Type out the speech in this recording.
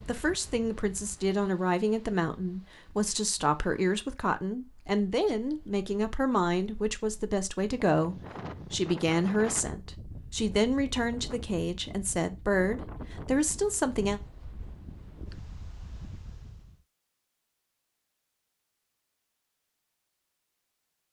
The first thing the princess did on arriving at the mountain was to stop her ears with cotton, and then, making up her mind which was the best way to go, she began her ascent. She then returned to the cage and said, "Bird, there is still something else."